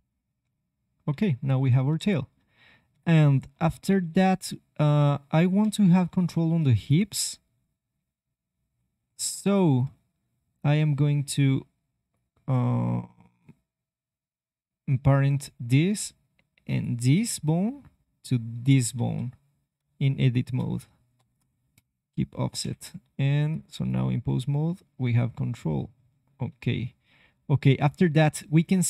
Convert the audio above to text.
Okay, now we have our tail. And after that, I want to have control on the hips. So I am going to parent this and this bone to this bone in edit mode. Keep offset. And so now in pose mode, we have control. Okay. Okay, after that, we can